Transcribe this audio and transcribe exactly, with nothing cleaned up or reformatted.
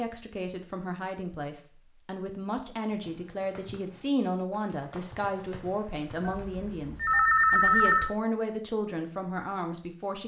extricated from her hiding place, and with much energy declared that she had seen Onawanda disguised with war paint among the Indians, and that he had torn away the children from her arms before she